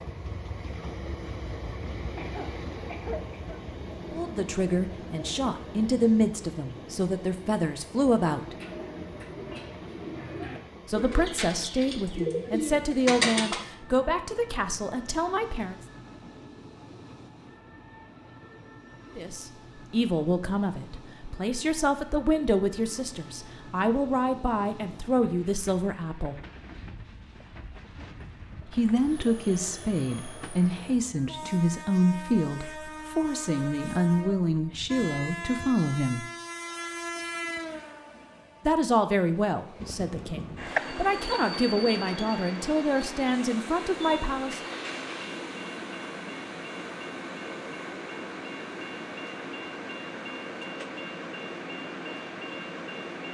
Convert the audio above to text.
pulled the trigger and shot into the midst of them so that their feathers flew about. So the princess stayed with him and said to the old man, "Go back to the castle and tell my parents this. Evil will come of it. Place yourself at the window with your sisters. I will ride by and throw you the silver apple." He then took his spade and hastened to his own field, forcing the unwilling Shiro to follow him. "That is all very well," said the king, "but I cannot give away my daughter until there stands in front of my palace